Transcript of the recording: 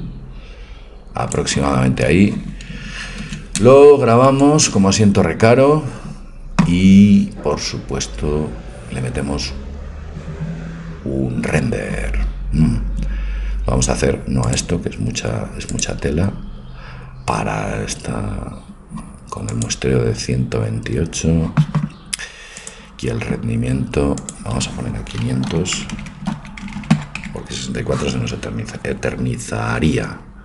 aproximadamente ahí. Lo grabamos como asiento recaro y por supuesto le metemos un render. Vamos a hacer no a esto, que es mucha tela para esta, con el muestreo de 128 y el rendimiento vamos a poner a 500 porque 64 se nos eternizaría.